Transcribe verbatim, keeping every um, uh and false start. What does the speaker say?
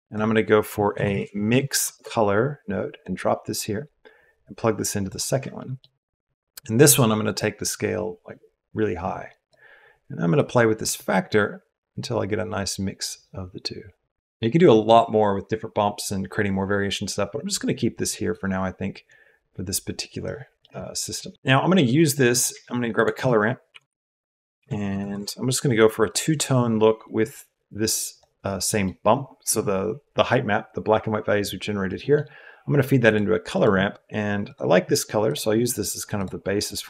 And I'm going to go for a mix color node and drop this here and plug this into the second one. And this one, I'm going to take the scale like really high. And I'm going to play with this factor until I get a nice mix of the two. You can do a lot more with different bumps and creating more variation stuff, but I'm just going to keep this here for now, I think, for this particular uh, system. Now I'm going to use this, I'm going to grab a color ramp, and I'm just going to go for a two-tone look with this uh, same bump. So the, the height map, the black and white values we generated here, I'm going to feed that into a color ramp, and I like this color, so I'll use this as kind of the basis for